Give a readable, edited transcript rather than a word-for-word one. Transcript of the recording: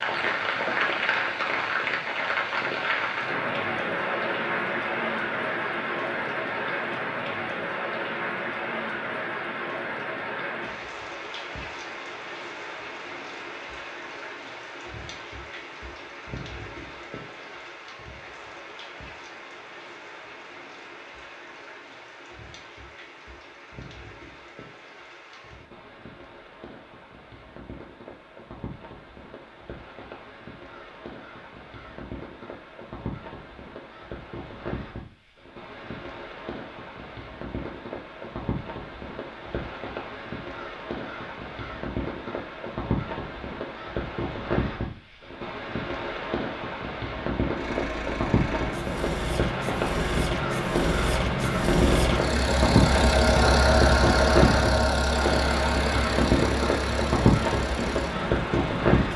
(no speech)